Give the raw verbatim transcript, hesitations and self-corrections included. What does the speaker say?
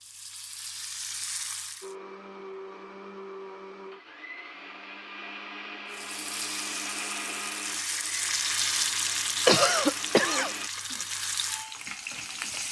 (no speech)